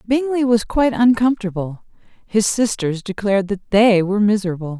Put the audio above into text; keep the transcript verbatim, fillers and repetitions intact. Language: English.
Bingley was quite uncomfortable. His sisters declared that they were miserable.